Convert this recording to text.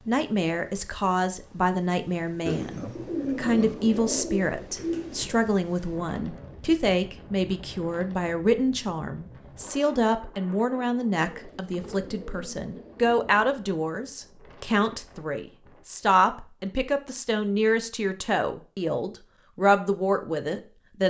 Nightmare is caused by the nightmare man, a kind of evil spirit struggling with one. Toothache may be cured by a written charm, sealed up and worn around the neck of the afflicted person. Go out of doors, count 3, stop and pick up the stone nearest to your toe, healed, rub the wart with it, then